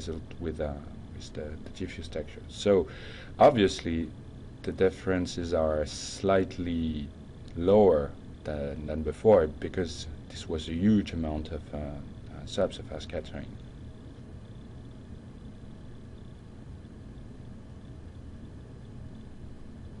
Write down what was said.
with the diffuse texture. So obviously the differences are slightly lower than before, because this was a huge amount of subsurface scattering.